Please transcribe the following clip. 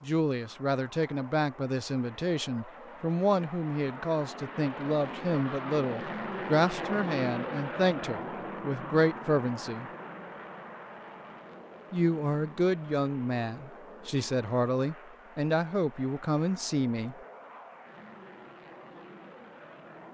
Julius, rather taken aback by this invitation, from one whom he had cause to think loved him but little, grasped her hand and thanked her with great fervency. "You are a good young man," she said heartily, "and I hope you will come and see me."